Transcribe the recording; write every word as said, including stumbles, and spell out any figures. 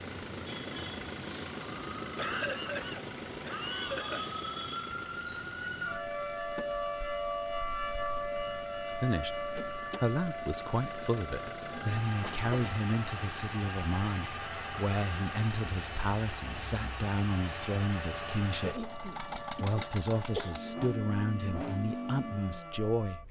Finished, her lamp was quite full of it. Then they carried him into the city of Aman, where he entered his palace and sat down on the throne of his kingship, whilst his officers stood around him in the utmost joy.